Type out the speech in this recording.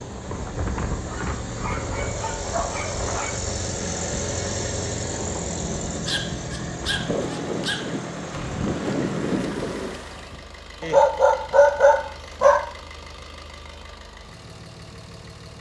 (no speech)